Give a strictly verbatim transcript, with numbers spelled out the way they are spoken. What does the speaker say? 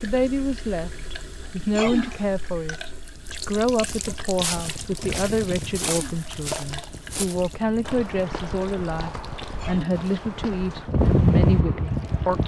The baby was left, with no one to care for it, to grow up at the poorhouse with the other wretched orphan children, who wore calico dresses all alike and had little to eat and many wiggles.